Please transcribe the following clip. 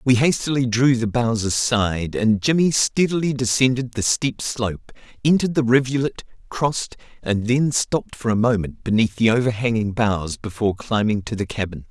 We hastily drew the boughs aside, and Jimmy steadily descended the steep slope, entered the rivulet, crossed, and then stopped for a moment beneath the overhanging boughs before climbing to the cabin.